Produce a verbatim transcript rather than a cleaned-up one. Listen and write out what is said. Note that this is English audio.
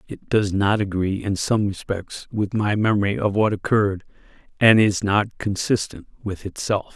it does not agree in some respects with my memory of what occurred and is not consistent with itself.